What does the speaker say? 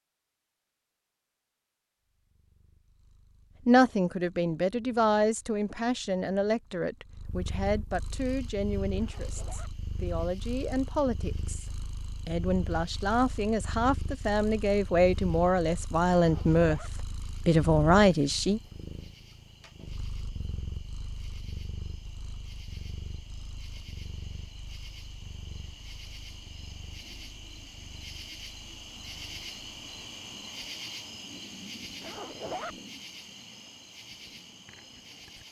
Nothing could have been better devised to impassion an electorate which had but two genuine interests, theology and politics. Edwin blushed, laughing as half the family gave way to more or less violent mirth. "Bit of all right, is she?"